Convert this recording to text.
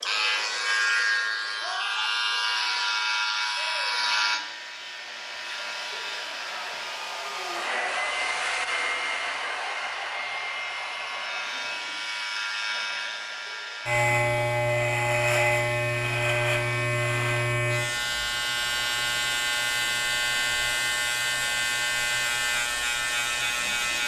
(no speech)